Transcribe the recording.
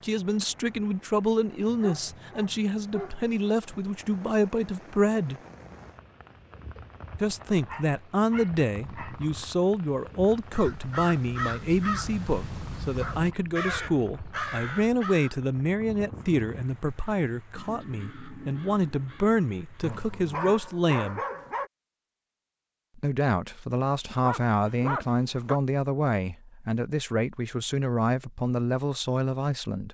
She has been stricken with trouble and illness, and she hasn't a penny left with which to buy a bite of bread." "Just think that on the day you sold your old coat to buy me my ABC book so that I could go to school, I ran away to the Marionette Theatre and the proprietor caught me and wanted to burn me to cook his roast lamb." No doubt for the last half hour the inclines have gone the other way, and at this rate we shall soon arrive upon the level soil of Iceland.